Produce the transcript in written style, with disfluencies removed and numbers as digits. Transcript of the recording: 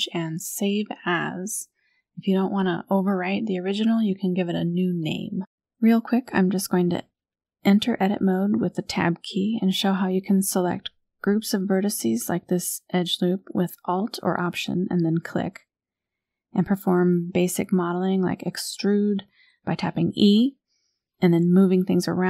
and save as. If you don't want to overwrite the original, you can give it a new name. Real quick, I'm just going to enter edit mode with the tab key and show how you can select groups of vertices like this edge loop with Alt or Option and then click, and perform basic modeling like extrude by tapping E and then moving things around